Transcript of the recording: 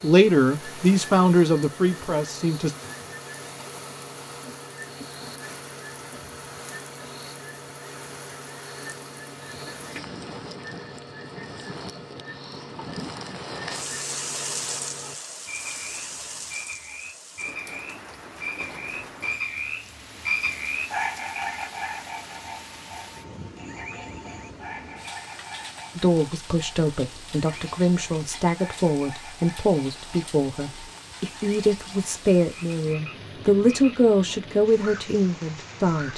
Later, these founders of the free press seem to The door was pushed open, and Dr. Grimshaw staggered forward and paused before her. "If Edith would spare it, Miriam, the little girl should go with her to England," sighed